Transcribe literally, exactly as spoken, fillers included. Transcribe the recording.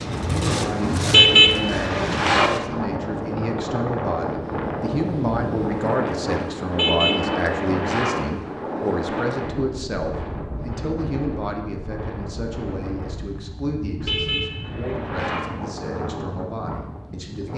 nature of any external body. The human mind will regard the said external body as actually existing or as present to itself until the human body be affected in such a way as to exclude the existence or the presence of the said external body. It should